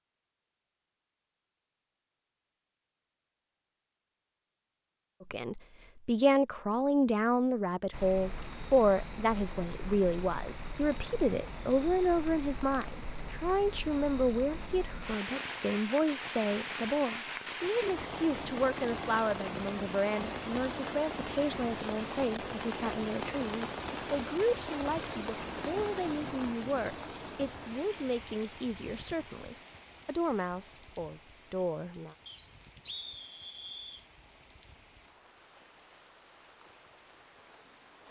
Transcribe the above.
began crawling down the rabbit hole, for that is what it really was. He repeated it over and over in his mind, trying to remember where he had heard that same voice say, "Gabor." He made an excuse to work in the flower beds along the veranda, in order to glance occasionally at the man's face as he sat under a tree. They grew to like you before they knew who you were. It would make things easier, certainly. A dormouse, or dormouse.